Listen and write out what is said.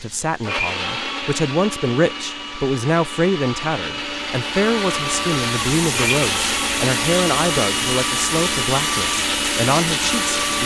of satin collar, which had once been rich, but was now frayed and tattered, and fair was her skin in the bloom of the rose, and her hair and eyebrows were like the slope of blackness, and on her cheeks